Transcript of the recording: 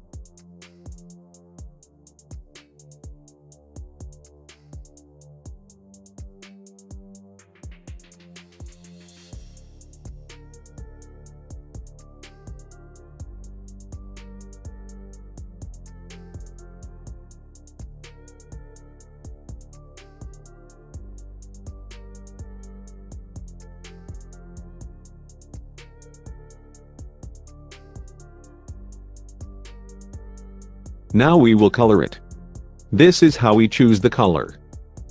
Now we will color it. This is how we choose the color.